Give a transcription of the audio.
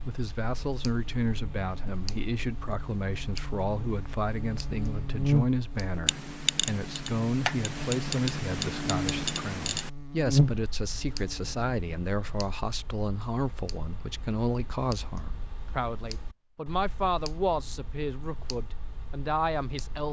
With his vassals and retainers about him, he issued proclamations for all who would fight against England to join his banner, and at Scone he had placed on his head the Scottish crown. Yes, but it's a secret society, and therefore a hostile and harmful one, which can only cause harm. Proudly. But my father was Sir Piers Rookwood, and I am his eldest